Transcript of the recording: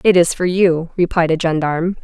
"It is for you," replied a gendarme.